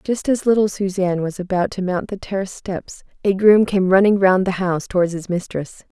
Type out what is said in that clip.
Just as little Suzanne was about to mount the terrace steps, a groom came running round the house towards his mistress.